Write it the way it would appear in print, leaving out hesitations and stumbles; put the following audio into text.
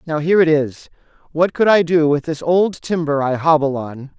Now here it is. What could I do with this old timber I hobble on?